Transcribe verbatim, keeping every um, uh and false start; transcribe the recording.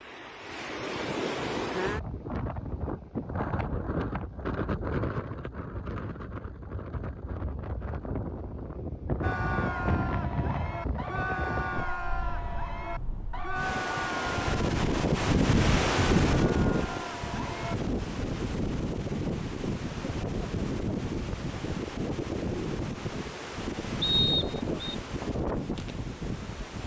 Ah,